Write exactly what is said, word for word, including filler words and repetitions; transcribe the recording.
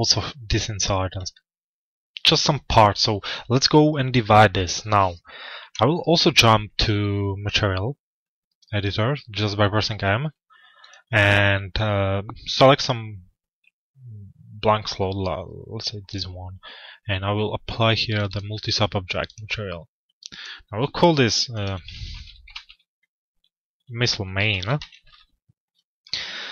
also this inside and just some parts. So let's go and divide this. Now I will also jump to material editor just by pressing M and uh, select some blank slot, let's say this one, and I will apply here the multi-sub object material. I will call this uh, missile main,